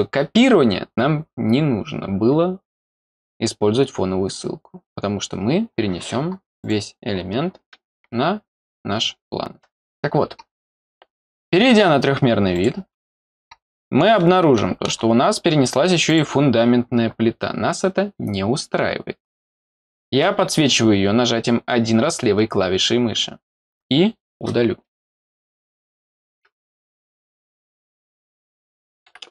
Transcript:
Копирование нам не нужно было использовать фоновую ссылку, потому что мы перенесем весь элемент на наш план. Так вот, перейдя на трехмерный вид, мы обнаружим то, что у нас перенеслась еще и фундаментная плита. Нас это не устраивает. Я подсвечиваю ее нажатием один раз левой клавишей мыши и удалю.